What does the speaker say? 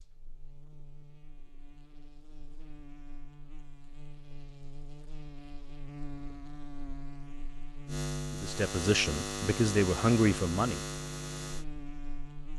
This deposition because they were hungry for money.